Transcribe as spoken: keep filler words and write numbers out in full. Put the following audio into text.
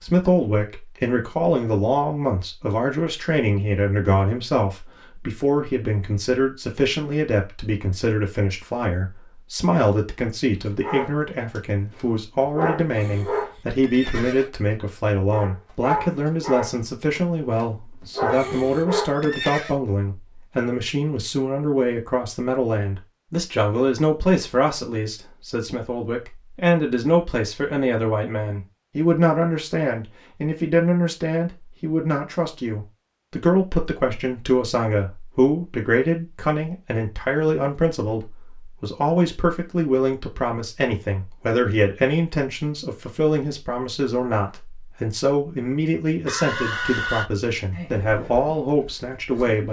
Smith Oldwick, in recalling the long months of arduous training he had undergone himself before he had been considered sufficiently adept to be considered a finished flyer, smiled at the conceit of the ignorant African who was already demanding that he be permitted to make a flight alone. Black had learned his lesson sufficiently well so that the motor was started without bungling, and the machine was soon under way across the meadowland. "This jungle is no place for us, at least," said Smith Oldwick, "and it is no place for any other white man. He would not understand, and if he didn't understand, he would not trust you." The girl put the question to Usanga, who, degraded, cunning, and entirely unprincipled, was always perfectly willing to promise anything, whether he had any intentions of fulfilling his promises or not, and so immediately assented to the proposition, than have all hope snatched away by